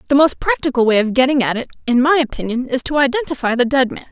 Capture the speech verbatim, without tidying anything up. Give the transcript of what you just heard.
The most practical way of getting at it, in my opinion, is to identify the dead man.